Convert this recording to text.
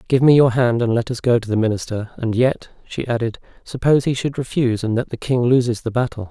Give me your hand and let us go to the minister, and yet, she added, suppose he should refuse and that the king loses the battle.